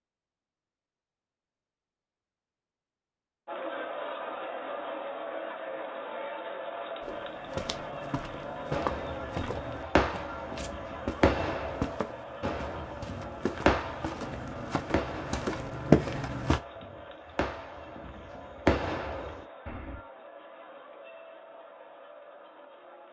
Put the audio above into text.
(no speech)